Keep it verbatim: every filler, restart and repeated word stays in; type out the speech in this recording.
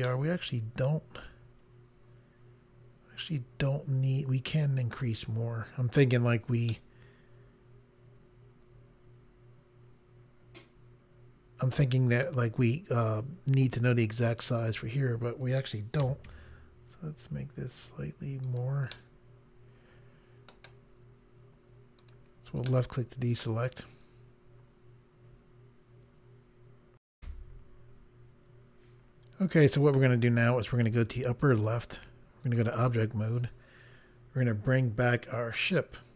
are we actually don't actually don't need, we can increase more. I'm thinking like we I'm thinking that like we uh, need to know the exact size for here, but we actually don't. So let's make this slightly more. So we'll left click to deselect. Okay, so what we're going to do now is we're going to go to the upper left. We're going to go to object mode. We're going to bring back our ship.